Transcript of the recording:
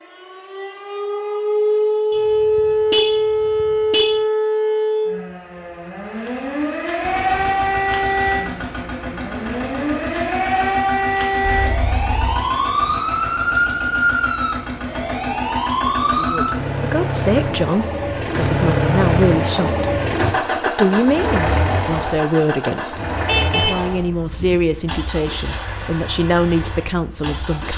For God's sake, John, said his mother, now really shocked. What do you mean? Won't say a word against it, implying any more serious imputation than that she now needs the counsel of some